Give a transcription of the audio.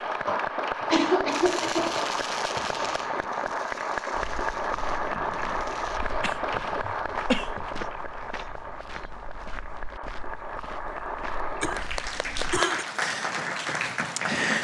(no speech)